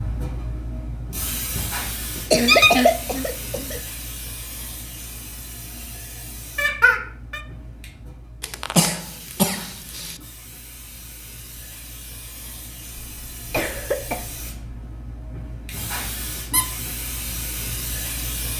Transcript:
(no speech)